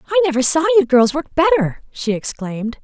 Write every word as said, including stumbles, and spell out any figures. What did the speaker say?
"I never saw you girls work better," she exclaimed.